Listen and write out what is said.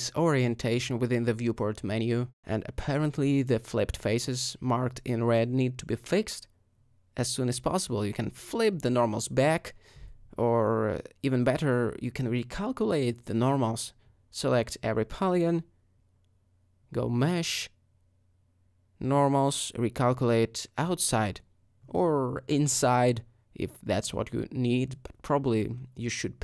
orientation within the viewport menu, and apparently the flipped faces marked in red need to be fixed as soon as possible. You can flip the normals back, or even better, you can recalculate the normals. Select every polygon, go mesh, normals, recalculate outside or inside if that's what you need, but probably you should